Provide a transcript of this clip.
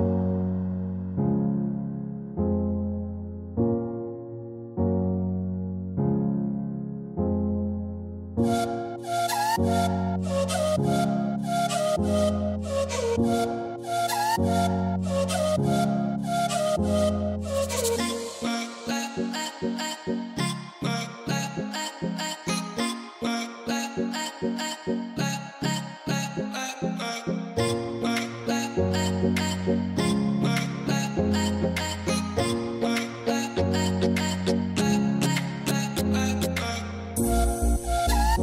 (no speech)